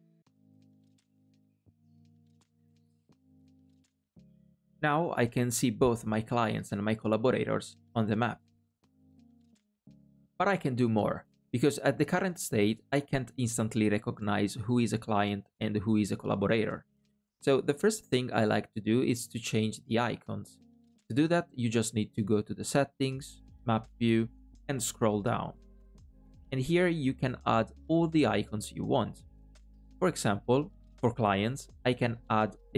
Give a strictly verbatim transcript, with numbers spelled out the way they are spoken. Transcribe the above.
Now I can see both my clients and my collaborators on the map. But I can do more, because at the current state, I can't instantly recognize who is a client and who is a collaborator. So the first thing I like to do is to change the icons. To do that, you just need to go to the settings, map view, and scroll down. And here you can add all the icons you want. For example, for clients, I can add